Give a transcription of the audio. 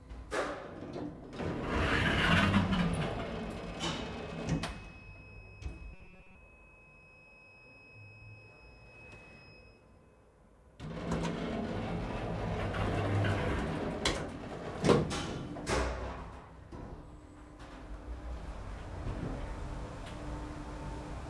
(no speech)